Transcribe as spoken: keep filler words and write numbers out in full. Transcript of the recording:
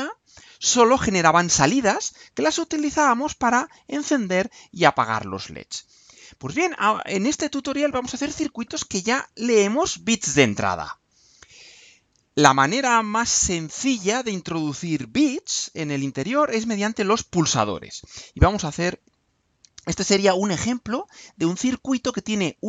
solo generaban salidas que las utilizábamos para encender y apagar los L E Ds. Pues bien, en este tutorial vamos a hacer circuitos que ya leemos bits de entrada. La manera más sencilla de introducir bits en el interior es mediante los pulsadores. Y vamos a hacer, este sería un ejemplo de un circuito que tiene